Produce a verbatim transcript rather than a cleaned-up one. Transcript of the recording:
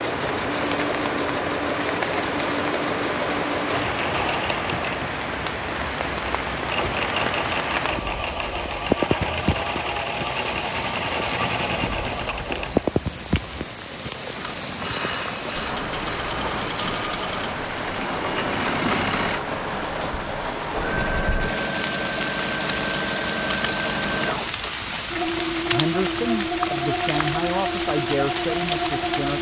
Henderson of the Shanghai office, I dare say, Mister Skinner